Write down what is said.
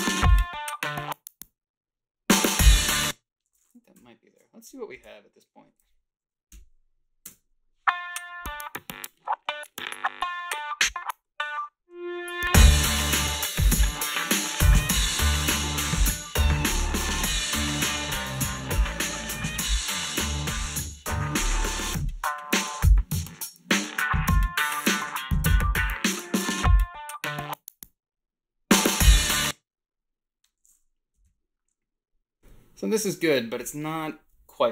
think that might be there. Let's see what we have at this point. So this is good, but it's not